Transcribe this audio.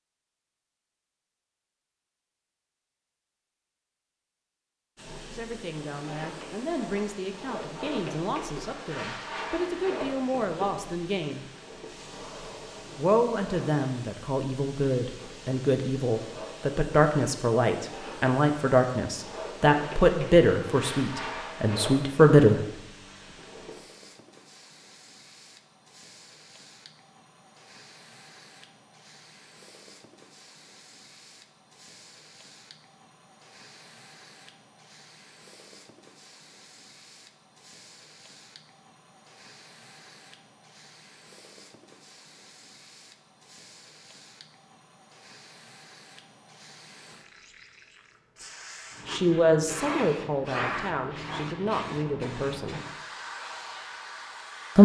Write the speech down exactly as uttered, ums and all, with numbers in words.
Everything down there, and then brings the account of gains and losses up to them. But it's a good deal more loss than gain. Woe unto them that call evil good, and good evil, that put darkness for light, and light for darkness, that put bitter for sweet, and sweet for bitter. She was suddenly called out of town. She did not read it in person.